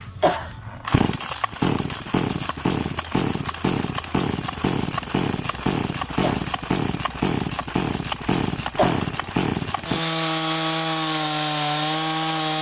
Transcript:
(no speech)